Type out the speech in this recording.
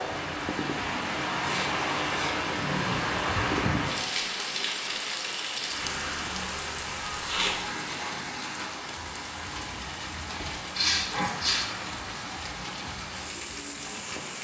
(no speech)